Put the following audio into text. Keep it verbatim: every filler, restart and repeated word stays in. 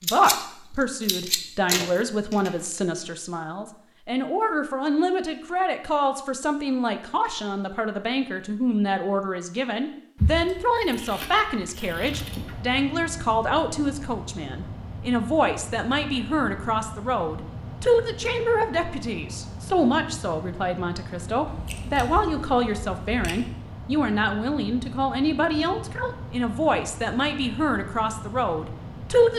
But, pursued Daimlers with one of his sinister smiles, an order for unlimited credit calls for something like caution on the part of the banker to whom that order is given. Then, throwing himself back in his carriage, Danglars called out to his coachman, in a voice that might be heard across the road, "To the Chamber of Deputies!" "So much so," replied Monte Cristo, "that while you call yourself Baron, you are not willing to call anybody else Count?" In a voice that might be heard across the road, "To the